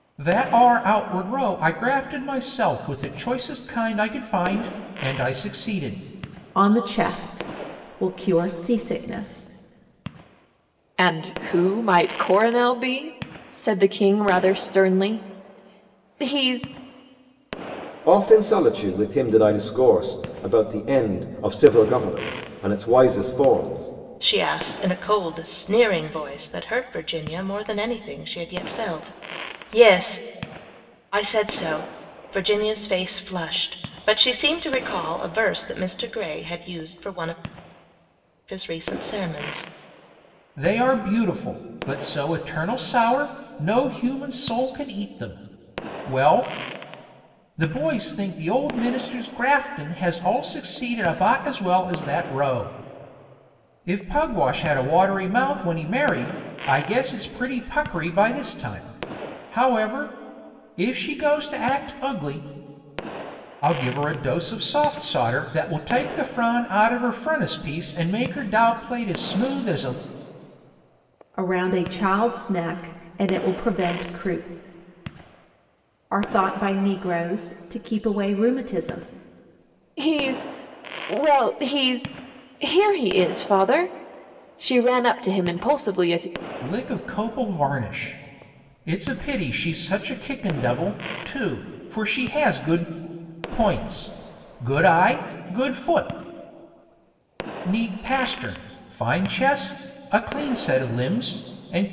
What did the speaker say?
That are outward row I grafted myself with the choicest kind I could find, and I succeeded. On the chest will cure seasickness. And who might Coronel be? Said the king rather sternly. He's... Oft in solitude with him did I discourse about the end of civil government and its wisest forms. She asked in a cold, sneering voice that hurt Virginia more than anything she had yet felt. Yes, I said so. Virginia's face flushed, but she seemed to recall a verse that Mr. Gray had used for one of his recent sermons. They are beautiful, but so eternal sour, no human soul can eat them. Well, the boys think the old minister's grafting has all succeeded about as well as that row. If Pugwash had a watery mouth when he married, I guess it's pretty puckery by this time. However, if she goes to act ugly, I'll give her a dose of soft solder that will take the frown out of her frontispiece and make her dow plate as smooth as around a child's neck, and it will prevent croup. Are thought by Negroes to keep away rheumatism. Here he is, Father. She ran up to him impulsively as he... Lick of copal varnish. It's a pity she's such a kickin' devil, too, for she has good points. Good eye, good foot. Neat pastern, fine chest, a clean set of limbs,